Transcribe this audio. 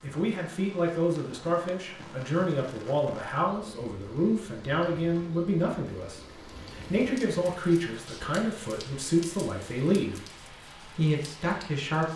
If we had feet like those of the starfish, a journey up the wall of a house, over the roof, and down again would be nothing to us. Nature gives all creatures the kind of foot which suits the life they lead. He had stuck his sharp